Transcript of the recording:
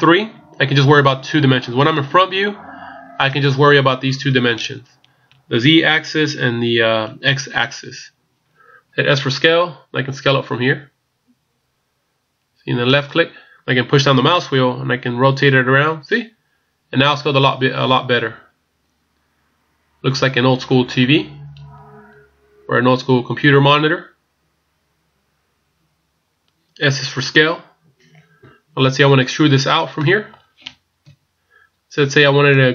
3, I can just worry about 2 dimensions. When I'm in front view, I can just worry about these 2 dimensions, the z-axis and the x-axis. As for scale, I can scale up from here. See, and then left click, I can push down the mouse wheel and I can rotate it around. See, and now it's scaled a lot better. Looks like an old school TV or an old school computer monitor. S is for scale. Well, let's say I want to extrude this out from here. So let's say I wanted to